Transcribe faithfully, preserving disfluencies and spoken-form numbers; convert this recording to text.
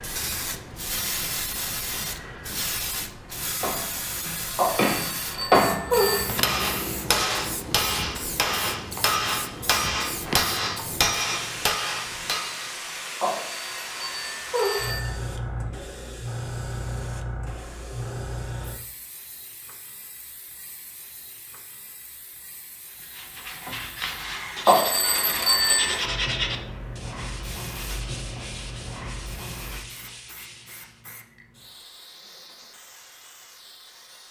(no speech)